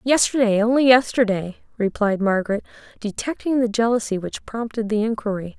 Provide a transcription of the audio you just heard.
"Yesterday, only yesterday," replied Margaret, detecting the jealousy which prompted the inquiry.